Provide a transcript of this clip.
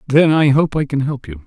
Then I hope I can help you.